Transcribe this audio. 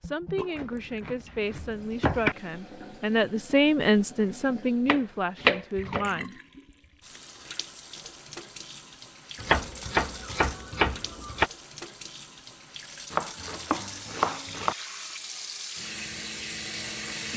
Something in Grushenka's face suddenly struck him, and at the same instant something new flashed into his mind.